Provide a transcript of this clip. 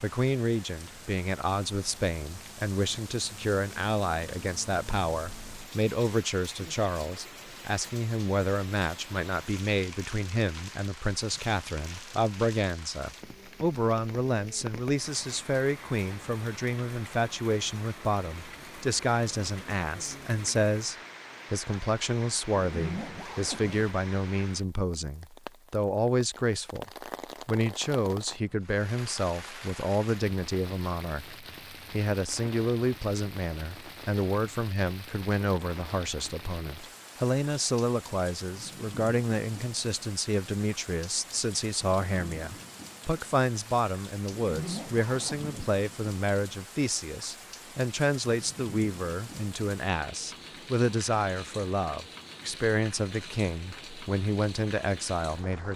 The Queen Regent, being at odds with Spain, and wishing to secure an ally against that power, made overtures to Charles, asking him whether a match might not be made between him and the Princess Catherine of Braganza. Oberon relents and releases his fairy queen from her dream of infatuation with Bottom, disguised as an ass, and says, "His complexion was swarthy, his figure by no means imposing, though always graceful. When he chose, he could bear himself with all the dignity of a monarch. He had a singularly pleasant manner, and a word from him could win over the harshest opponent." Helena soliloquizes regarding the inconsistency of Demetrius since he saw Hermia. Puck finds Bottom in the woods, rehearsing the play for the marriage of Theseus, and translates the weaver into an ass, with a desire for love. Experience of the king, when he went into exile, made her